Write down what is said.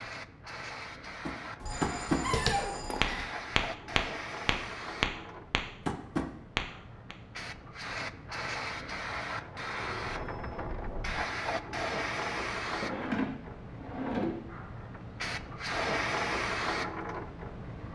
(no speech)